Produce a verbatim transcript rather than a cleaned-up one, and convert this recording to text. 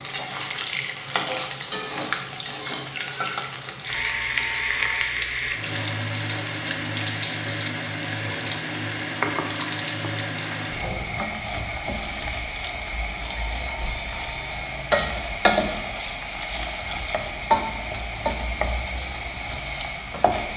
(no speech)